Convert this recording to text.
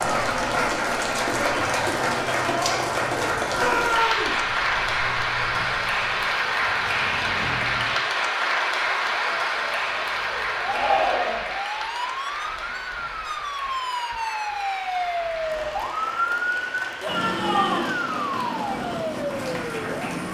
(no speech)